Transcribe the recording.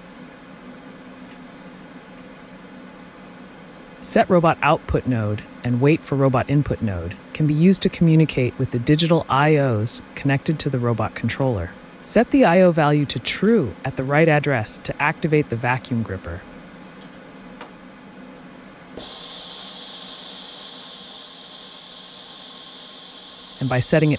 Set robot output node and wait for robot input node can be used to communicate with the digital IOs connected to the robot controller. Set the IO value to true at the right address to activate the vacuum gripper. And by setting it